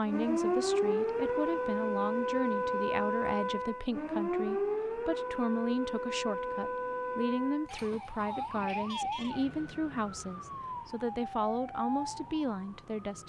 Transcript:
windings of the street, it would have been a long journey to the outer edge of the Pink Country, but Tourmaline took a shortcut, leading them through private gardens and even through houses, so that they followed almost a beeline to their destination.